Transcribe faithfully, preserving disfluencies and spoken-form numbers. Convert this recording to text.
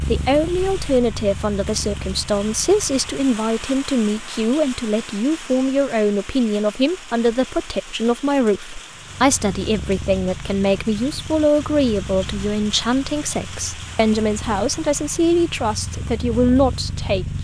The only alternative under the circumstances is to invite him to meet you and to let you form your own opinion of him under the protection of my roof. I study everything that can make me useful or agreeable to your enchanting sex. Benjamin's house, and I sincerely trust that you will not take